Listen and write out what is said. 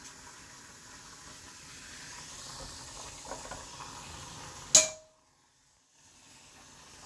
(no speech)